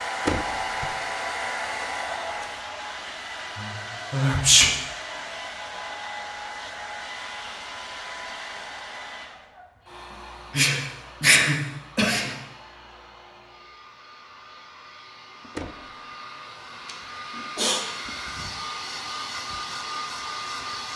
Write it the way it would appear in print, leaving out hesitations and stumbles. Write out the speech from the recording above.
(no speech)